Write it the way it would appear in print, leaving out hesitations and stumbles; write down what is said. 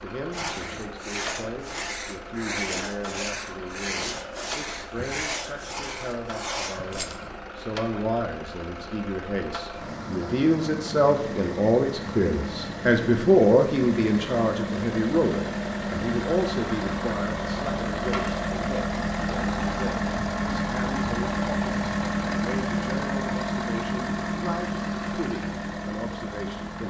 Again, the Shakespeare play, refusing a man after the years, this strange sexual paradox of our life, so unwise in its eager haste, reveals itself in all its clearness. As before, he would be in charge of the heavy roller, and he would also be required to slacken the weight of the work when he did. His hands on his pockets, and made the general observation right, pretty, an observation finished.